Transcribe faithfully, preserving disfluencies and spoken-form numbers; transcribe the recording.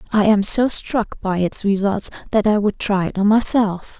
I am so struck by its results that I would try it on myself.